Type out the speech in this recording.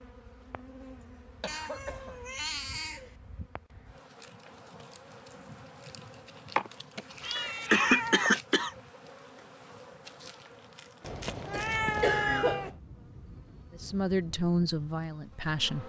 The smothered tones of violent passion.